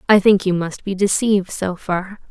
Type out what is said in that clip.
I think you must be deceived so far.